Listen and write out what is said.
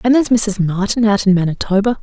And there's Mrs. Martin out in Manitoba.